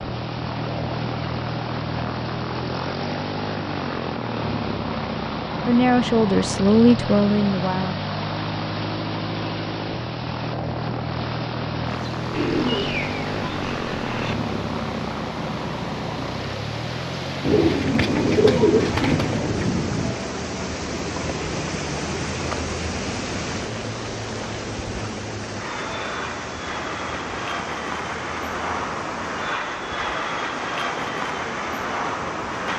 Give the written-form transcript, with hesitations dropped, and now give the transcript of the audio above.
Her narrow shoulders slowly twirling the while.